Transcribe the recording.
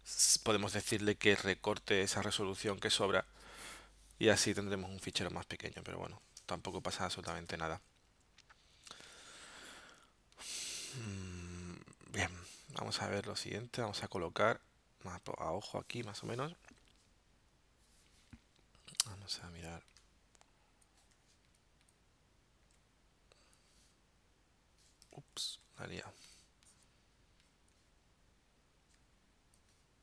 podemos decirle que recorte esa resolución que sobra y así tendremos un fichero más pequeño, pero bueno, tampoco pasa absolutamente nada. Bien, vamos a ver lo siguiente, vamos a colocar más a ojo aquí más o menos. Vamos a mirar. Ups, la he liado.